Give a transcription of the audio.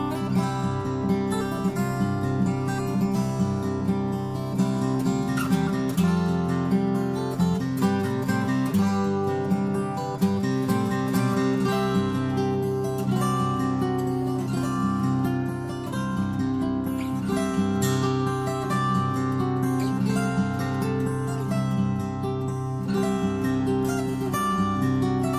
(no speech)